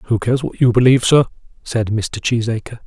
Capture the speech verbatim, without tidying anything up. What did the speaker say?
"Who cares what you believe, sir?" said Mister Cheesacre.